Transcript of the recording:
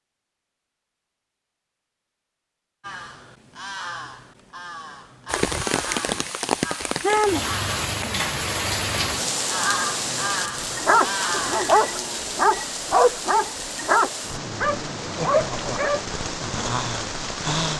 (no speech)